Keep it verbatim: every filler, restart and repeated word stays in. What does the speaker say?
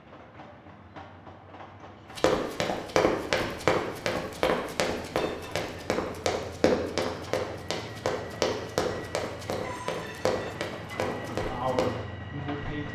Our